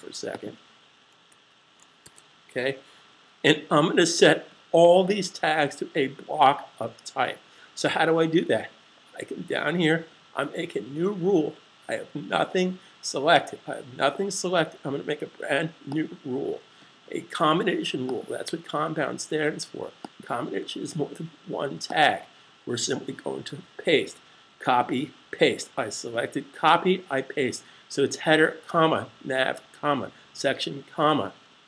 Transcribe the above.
for a second. Okay, and I'm going to set all these tags to a block of type. So how do I do that? I come down here, I make a new rule. I have nothing selected. I'm going to make a brand new rule. A combination rule. That's what compound stands for. Combination is more than one tag. We're simply going to paste. Copy, paste. I selected copy, I paste. So it's header, comma, nav, comma, section, comma,